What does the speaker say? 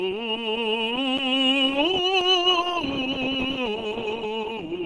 (no speech)